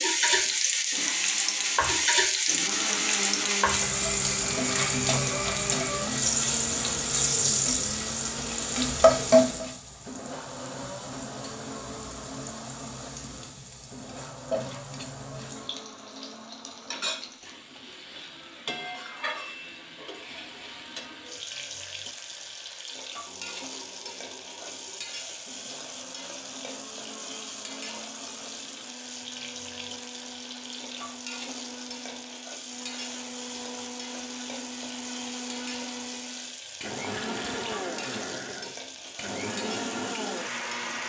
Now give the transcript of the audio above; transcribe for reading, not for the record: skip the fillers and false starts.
(no speech)